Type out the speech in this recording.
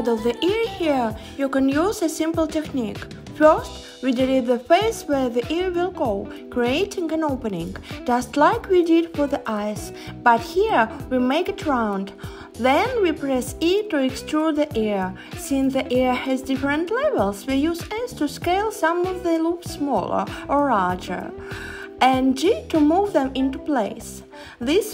the ear here, you can use a simple technique. First, we delete the face where the ear will go, creating an opening, just like we did for the eyes, but here we make it round. Then we press E to extrude the ear. Since the ear has different levels, we use S to scale some of the loops smaller or larger, and G to move them into place. This